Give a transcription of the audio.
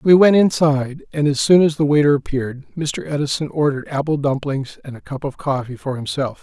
We went inside, and as soon as the waiter appeared, Mr. Edison ordered apple dumplings and a cup of coffee for himself.